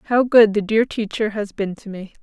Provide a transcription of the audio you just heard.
How good the dear teacher has been to me.